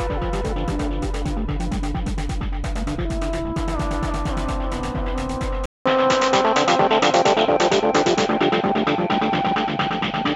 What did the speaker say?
(no speech)